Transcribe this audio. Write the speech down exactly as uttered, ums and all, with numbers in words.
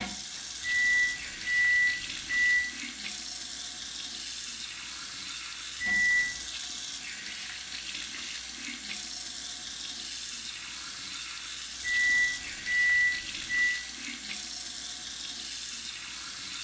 (no speech)